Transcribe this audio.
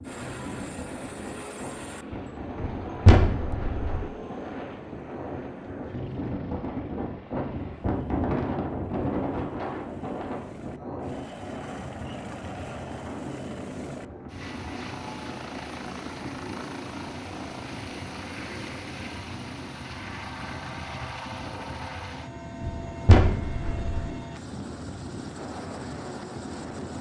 (no speech)